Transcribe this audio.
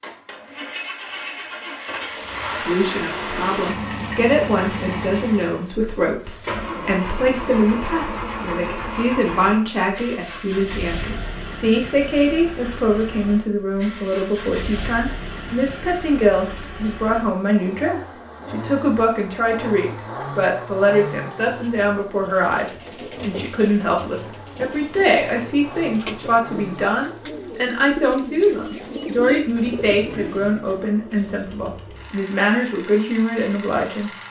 Solution of the problem. Get at once a dozen gnomes with ropes and place them in the passage where they can seize and bind Shaggy as soon as he enters. See, said Katy, as Clover came into the room a little before tea time. Miss Pettingill has brought home my new dress. She took a book and tried to read, but the letters danced up and down before her eyes, and she couldn't help listening. Every day I see things which ought to be done, and I don't do them. Dorry's moody face had grown open and sensible, and his manners were good-humored and obliging.